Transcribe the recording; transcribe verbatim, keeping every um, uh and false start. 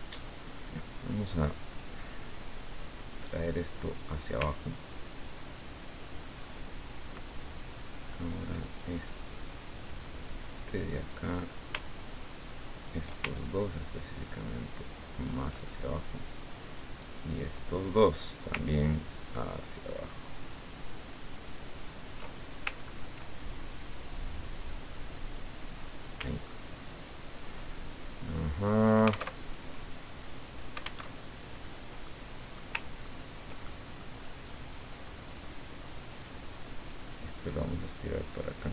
Vamos a traer esto hacia abajo. Ahora este de acá, estos dos específicamente más hacia abajo, y estos dos también hacia abajo. Ahí. Ajá. Este lo vamos a estirar para acá.